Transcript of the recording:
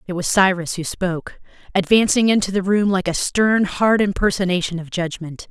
It was Cyrus who spoke, advancing into the room like a stern, hard impersonation of judgment.